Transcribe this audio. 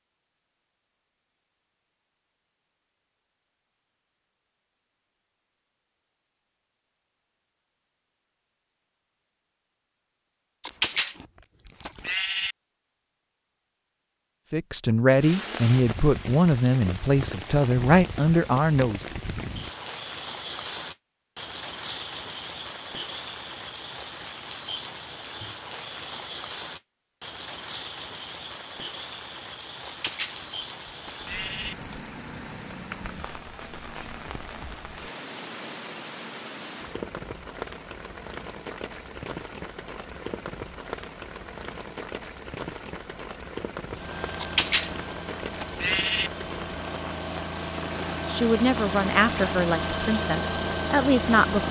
Fixed and ready, and he had put one of them in place of t'other right under our noses. She would never run after her like the princess, at least not before